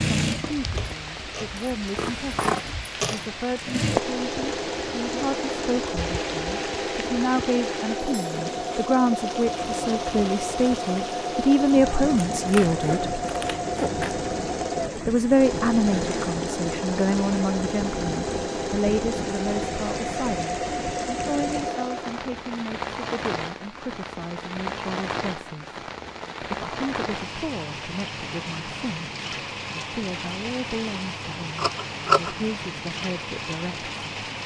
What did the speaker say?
It warmly contested. As the virgin situation, he had hardly spoken before, but he now gave an opinion, the grounds of which were so clearly stated that even the opponents yielded. There was a very animated conversation going on among the gentlemen. The ladies, for the most part, were silent, employing themselves in taking notice of the dinner and criticising each other's dresses. If I think of it at all connected with my son, I feel how all belongs to him, and his is the head that directs.